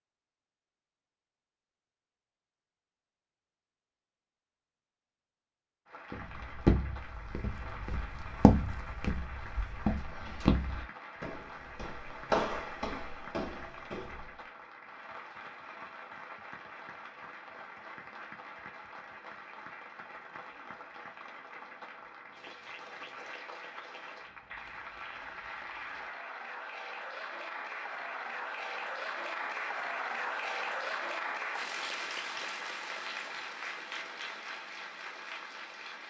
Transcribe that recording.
(no speech)